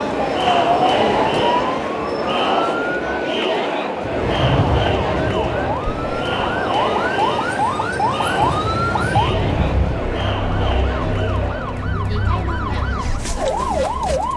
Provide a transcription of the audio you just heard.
(no speech)